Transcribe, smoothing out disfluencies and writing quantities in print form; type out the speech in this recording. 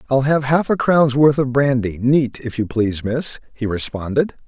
"I'll have half a crown's worth of brandy, neat, if you please, miss," he responded.